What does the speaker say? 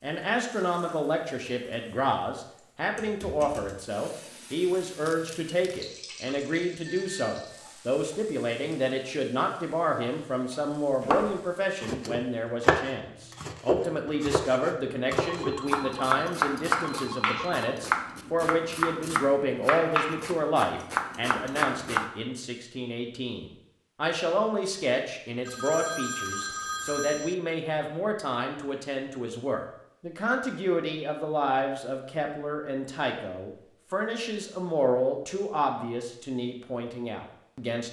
an astronomical lectureship at Graz happening to offer itself, he was urged to take it, and agreed to do so, though stipulating that it should not debar him from some more brilliant profession when there was a chance. Ultimately discovered the connection between the times and distances of the planets, for which he had been groping all his mature life, and announced it in 1618. I shall only sketch in its broad features, so that we may have more time to attend to his work. The contiguity of the lives of Kepler and Tycho furnishes a moral too obvious to need pointing out. Against